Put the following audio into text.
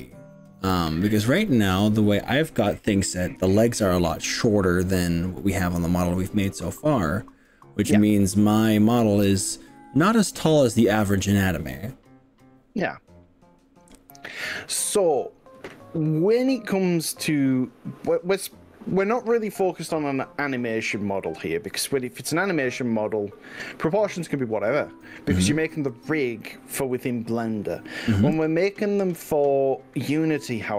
Because right now, the way I've got things set, the legs are a lot shorter than what we have on the model we've made so far, which means my model is not as tall as the average anatomy. Yeah. So when it comes to we're not really focused on an animation model here, because if it's an animation model, proportions can be whatever, because you're making the rig for within Blender. When we're making them for Unity, however,